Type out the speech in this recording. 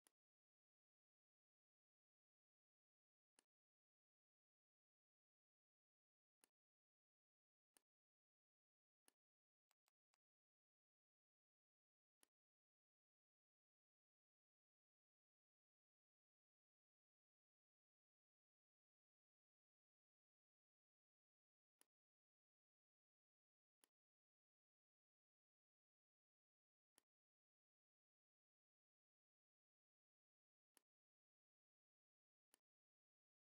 (no speech)